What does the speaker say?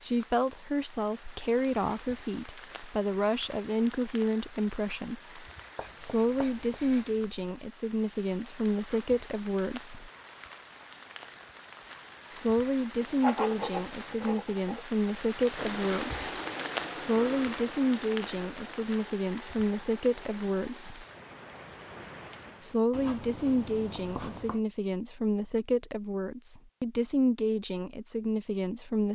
She felt herself carried off her feet by the rush of incoherent impressions, slowly disengaging its significance from the thicket of words. Slowly disengaging its significance from the thicket of words. Slowly disengaging its significance from the thicket of words. Slowly disengaging its significance from the thicket of words. Disengaging its significance from the